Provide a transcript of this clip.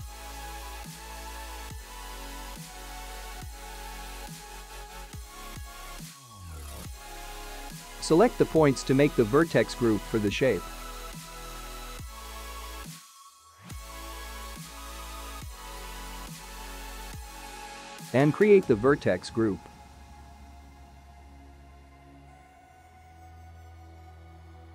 Select the points to make the vertex group for the shape. And create the vertex group.